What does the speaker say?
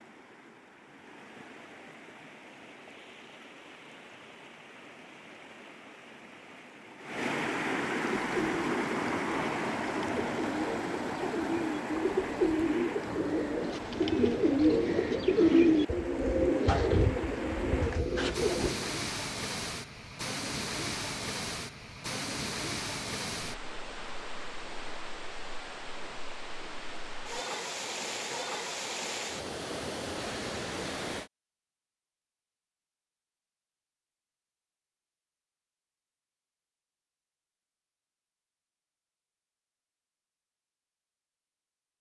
(no speech)